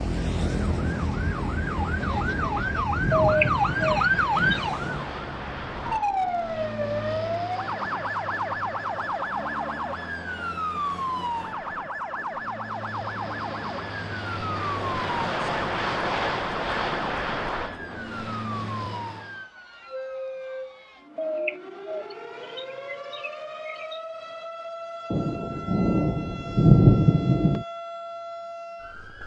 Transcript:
(no speech)